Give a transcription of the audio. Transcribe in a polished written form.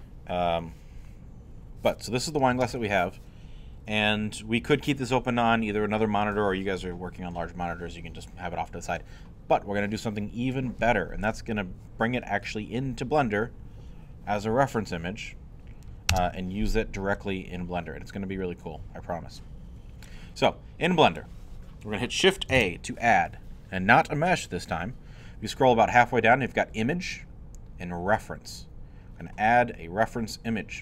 But so this is the wine glass that we have, and we could keep this open on either another monitor, or you guys are working on large monitors, you can just have it off to the side. But we're going to do something even better, and that's going to bring it actually into Blender as a reference image and use it directly in Blender. And it's going to be really cool, I promise. So in Blender, we're going to hit Shift-A to add, and not a mesh this time. If you scroll about halfway down, you've got image and reference. I'm going to add a reference image.